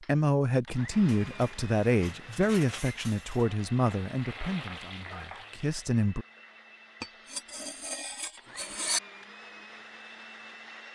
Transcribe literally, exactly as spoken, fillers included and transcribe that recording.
M O had continued, up to that age, very affectionate toward his mother and dependent on her, kissed and embraced.